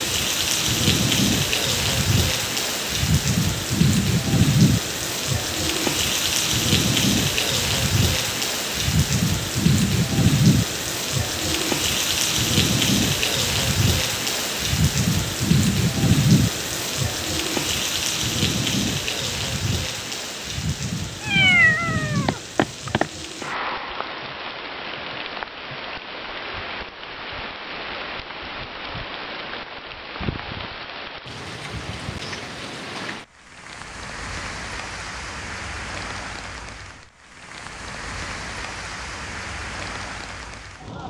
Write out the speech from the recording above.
(no speech)